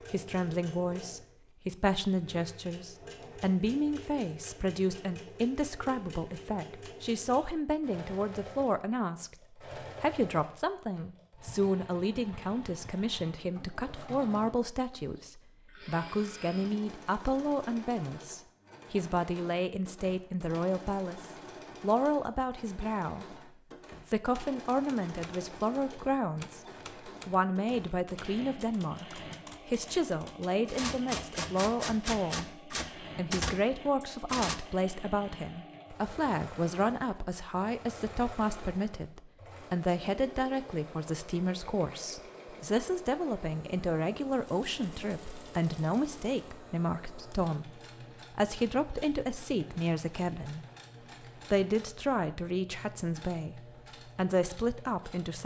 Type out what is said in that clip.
His trembling voice, his passionate gestures, and beaming face produced an indescribable effect. She saw him bending toward the floor and asked, "Have you dropped something?" Soon a leading countess commissioned him to cut 4 marble statues, Bacchus, Ganymede, Apollo, and Venus. His body lay in state in the royal palace, laurel about his brow, the coffin ornamented with floral crowns, one made by the Queen of Denmark, his chisel laid in the midst of laurel and palm, and his great works of art placed about him. A flag was run up as high as the topmast permitted, and they headed directly for the steamer's course. "This is developing into a regular ocean trip, and no mistake," remarked Tom, as he dropped into a seat near the cabin. They did try to reach Hudson's Bay, and they split up into